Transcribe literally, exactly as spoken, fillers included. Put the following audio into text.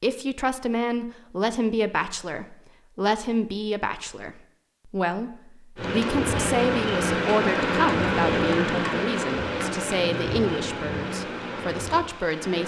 If you trust a man, let him be a bachelor. Let him be a bachelor. Well, we can say he was ordered to come without being told the reason. It's to say the English birds. For the Scotch birds may